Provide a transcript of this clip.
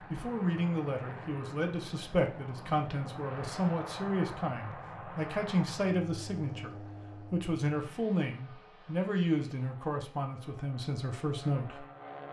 Before reading the letter, he was led to suspect that its contents were of a somewhat serious kind by catching sight of the signature, which was in her full name, never used in her correspondence with him since her first note.